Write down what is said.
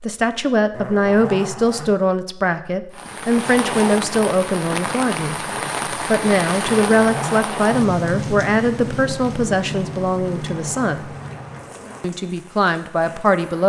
The statuette of Niobe still stood on its bracket, and the French window still opened on the garden. But now, to the relics left by the mother, were added the personal possessions belonging to the son, to be climbed by a party below.